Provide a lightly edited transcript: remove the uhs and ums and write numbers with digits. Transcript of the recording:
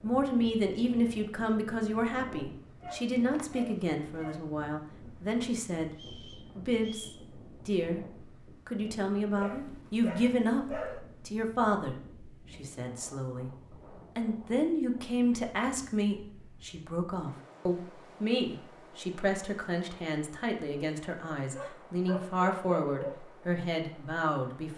more to me than even if you'd come because you were happy." She did not speak again for a little while. Then she said, "Bibbs, dear, could you tell me about it?" "You've given up to your father," she said slowly. "And then you came to ask me—" She broke off. "Oh, me?" She pressed her clenched hands tightly against her eyes, leaning far forward, her head bowed before